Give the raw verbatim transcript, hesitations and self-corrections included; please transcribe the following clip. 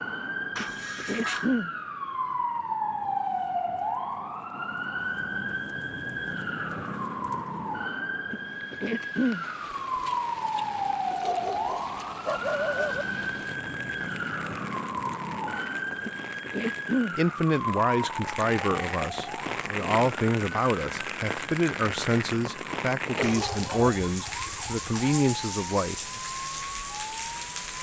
Infinite wise contriver of us, and all things about us, hath fitted our senses, faculties, and organs to the conveniences of life.